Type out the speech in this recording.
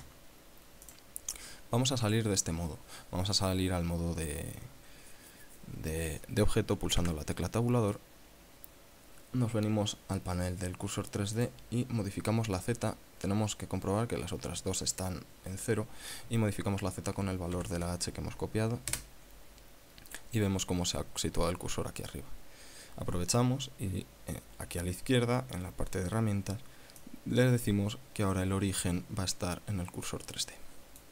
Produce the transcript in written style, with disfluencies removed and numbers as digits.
Vamos a salir de este modo. Vamos a salir al modo de objeto pulsando la tecla tabulador. Nos venimos al panel del cursor 3D y modificamos la Z. Tenemos que comprobar que las otras dos están en 0 y modificamos la Z con el valor de la H que hemos copiado y vemos cómo se ha situado el cursor aquí arriba. Aprovechamos y aquí a la izquierda, en la parte de herramientas, le decimos que ahora el origen va a estar en el cursor 3D.